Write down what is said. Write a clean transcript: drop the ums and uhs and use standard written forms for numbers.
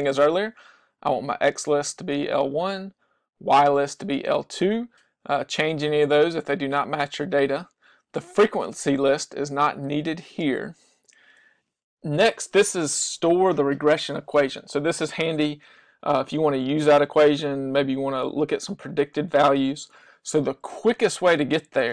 as earlier. I want my X list to be L1, Y list to be L2. Change any of those if they do not match your data. The frequency list is not needed here. Next, this is store the regression equation. So this is handy if you want to use that equation, maybe you want to look at some predicted values. So the quickest way to get there